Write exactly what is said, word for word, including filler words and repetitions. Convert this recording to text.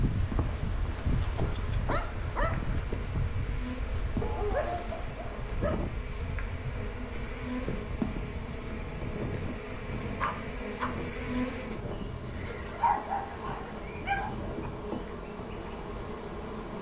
(no speech)